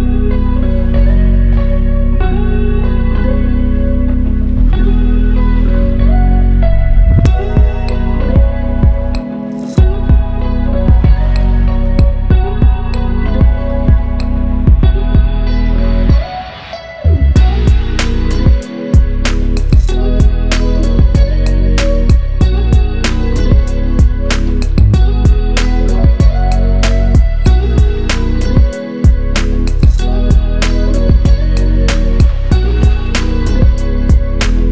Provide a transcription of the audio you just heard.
(no speech)